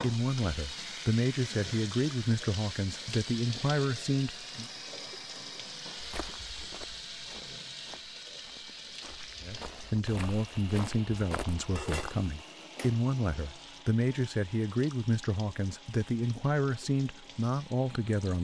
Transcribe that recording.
In one letter, the Major said he agreed with Mr. Hawkins that the Inquirer seemed until more convincing developments were forthcoming. In one letter, the Major said he agreed with Mr. Hawkins that the Inquirer seemed not altogether